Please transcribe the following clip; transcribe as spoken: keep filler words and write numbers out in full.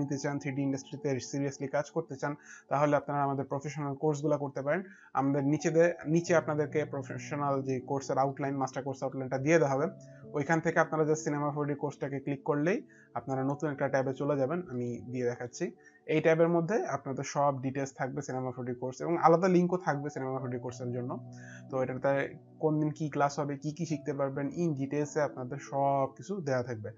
নিতে চান, three D ইন্ডাস্ট্রিতে সিরিয়াসলি কাজ করতে চান, তাহলে আপনারা আমাদের প্রফেশনাল কোর্সগুলো করতে পারেন। আমাদের নিচে নিচে আপনাদেরকে প্রফেশনাল যে কোর্সের আউটলাইন, মাস্টার কোর্স আউটলাইনটা দিয়ে দেওয়া হবে। ওইখান থেকে আপনারা just cinema four D কোর্সটাকে click করলেই আপনারা নতুন একটা ট্যাবে চলে যাবেন। আমি দিয়ে দেখাচ্ছি। এই ট্যাবের মধ্যে আপনাদের সব ডিটেলস থাকবে সিনেমা ফোর ডি কোর্স, এবং আলাদা লিঙ্কও থাকবে সিনেমা ফোর ডি কোর্সের জন্য। তো এটাতে কোন দিন কি ক্লাস হবে, কি কি শিখতে পারবেন, ইন ডিটেলসে আপনাদের সব কিছু দেওয়া থাকবে।